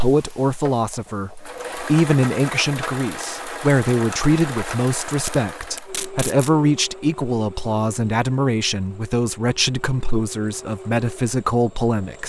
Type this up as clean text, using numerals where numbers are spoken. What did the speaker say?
poet or philosopher, even in ancient Greece, where they were treated with most respect, had ever reached equal applause and admiration with those wretched composers of metaphysical polemics.